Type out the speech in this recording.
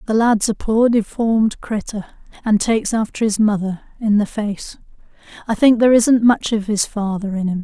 The lad's a poor deformed critter, and takes after his mother in the face. I think there isn't much of his father in him.